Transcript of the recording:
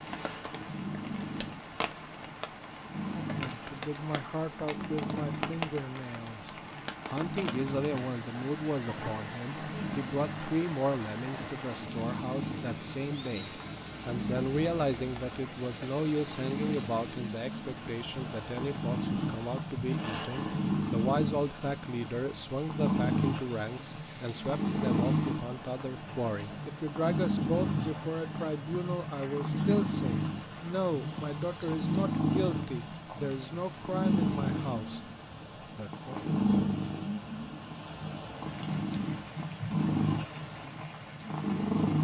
To dig my heart out with my fingernails. Hunting easily when the mood was upon him, he brought 3 more lemmings to the storehouse that same day, and then realizing that it was no use hanging about in the expectation that any fox would come out to be eaten, the wise old pack leader swung the pack into ranks and swept them off to hunt other quarry. "If you drag us both before a tribunal I will still say, 'No, my daughter is not guilty. There is no crime in my house.'" But